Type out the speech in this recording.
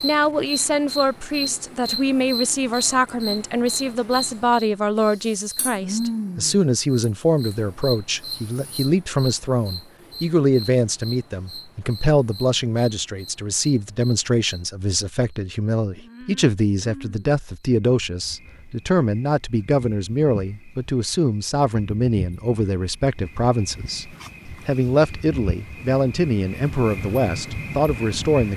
Now will you send for a priest that we may receive our sacrament and receive the blessed body of our Lord Jesus Christ? As soon as he was informed of their approach, he leaped from his throne, eagerly advanced to meet them, and compelled the blushing magistrates to receive the demonstrations of his affected humility. Each of these, after the death of Theodosius, determined not to be governors merely, but to assume sovereign dominion over their respective provinces. Having left Italy, Valentinian, Emperor of the West, thought of restoring the